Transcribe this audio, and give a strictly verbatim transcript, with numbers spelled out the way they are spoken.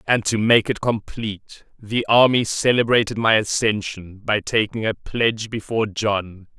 And to make it complete, the army celebrated my ascension by taking a pledge before John